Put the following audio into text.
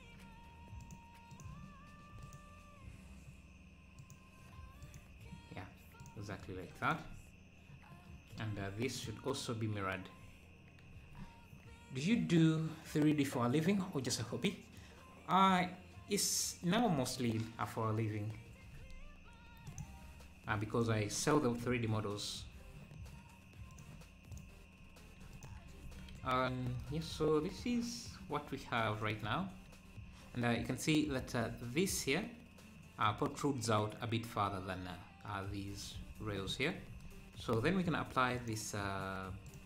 Yeah, exactly like that. And this should also be mirrored. Do you do 3D for a living or just a hobby? It's now mostly for a living, because I sell the 3D models. Yes, so this is what we have right now, and you can see that this here protrudes out a bit further than these rails here. So then we can apply this